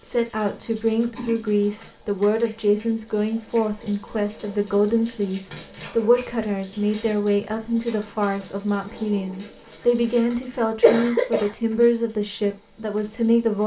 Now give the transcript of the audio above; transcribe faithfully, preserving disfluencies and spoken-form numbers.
set out to bring through Greece the word of Jason's going forth in quest of the Golden Fleece, the woodcutters made their way up into the forests of Mount Pelion. They began to fell trees for the timbers of the ship that was to make the voyage